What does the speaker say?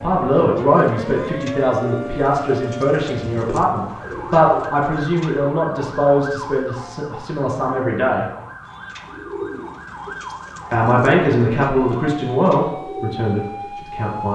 I know at Rome you spent 50,000 piastres in furnishings in your apartment, but I presume that you're not disposed to spend a similar sum every day. My bank is in the capital of the Christian world, returned the Count quietly.